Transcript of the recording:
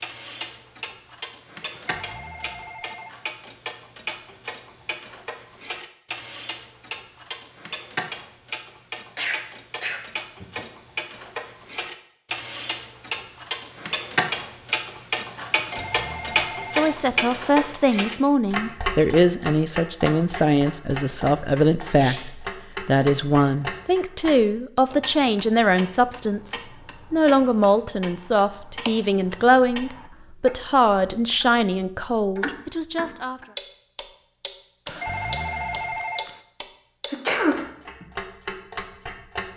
So I set off first thing this morning. There is any such thing in science as a self-evident fact. That is one. Think, too, of the change in their own substance. No longer molten and soft, heaving and glowing, but hard and shiny and cold. It was just after...